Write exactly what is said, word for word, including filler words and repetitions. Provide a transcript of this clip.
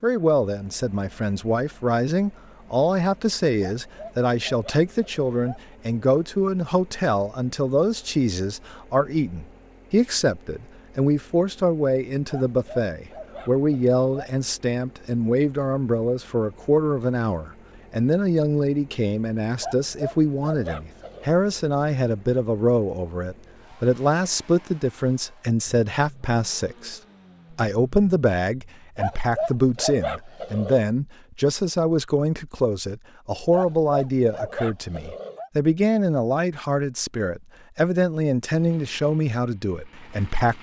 "Very well then," said my friend's wife, rising. "All I have to say is that I shall take the children and go to an hotel until those cheeses are eaten." He accepted, and we forced our way into the buffet, where we yelled and stamped and waved our umbrellas for a quarter of an hour, and then a young lady came and asked us if we wanted anything. Harris and I had a bit of a row over it, but at last split the difference and said half past six. I opened the bag and packed the boots in, and then, just as I was going to close it, a horrible idea occurred to me. They began in a light-hearted spirit, evidently intending to show me how to do it, and packed